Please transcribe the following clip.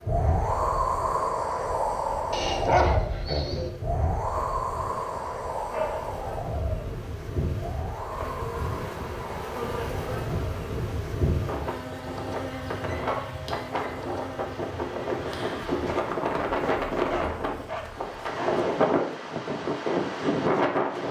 (no speech)